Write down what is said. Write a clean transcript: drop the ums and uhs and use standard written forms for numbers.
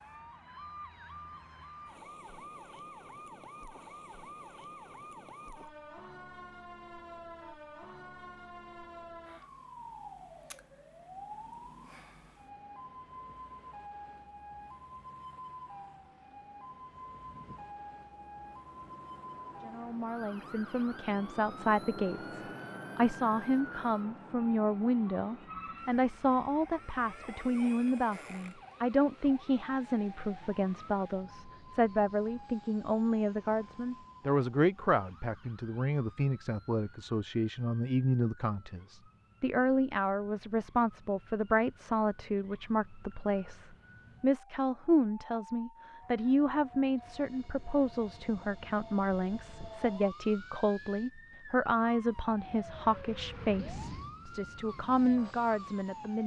Marlington from the camps outside the gates. I saw him come from your window, and I saw all that passed between you and the balcony. I don't think he has any proof against Baldos, said Beverly, thinking only of the guardsmen. There was a great crowd packed into the ring of the Phoenix Athletic Association on the evening of the contest. The early hour was responsible for the bright solitude which marked the place. Miss Calhoun tells me that you have made certain proposals to her, Count Marlanx, said Yetive coldly, her eyes upon his hawkish face. Just to a common guardsman at the